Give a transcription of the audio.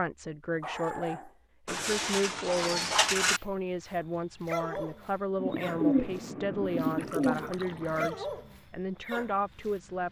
said Grigg shortly. His first moved forward, gave the pony his head once more, and the clever little animal paced steadily on for about 100 yards, and then turned off to its left